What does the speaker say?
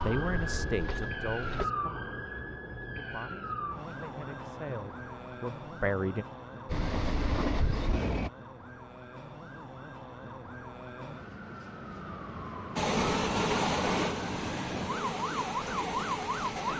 They were in a state of dull discomfort, until the bodies from which they had exhaled were buried in